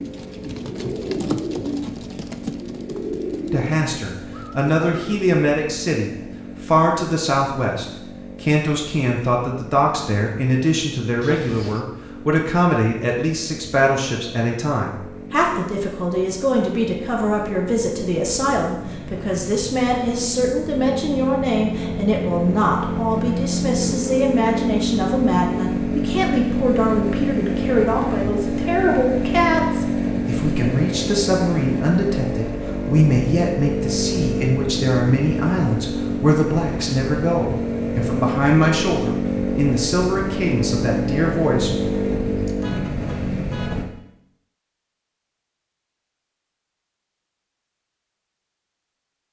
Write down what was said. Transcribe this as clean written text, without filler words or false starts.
D'Haster, another Heliometic city, far to the southwest. Cantos Can thought that the docks there, in addition to their regular work, would accommodate at least 6 battleships at a time. Half the difficulty is going to be to cover up your visit to the asylum, because this man is certain to mention your name, and it will not all be dismissed as the imagination of a madman. We can't leave poor darling Peter to be carried off by those terrible cats. If we can reach the submarine undetected, we may yet make the sea in which there are many islands where the blacks never go. And from behind my shoulder, in the silvery cadence of that dear voice,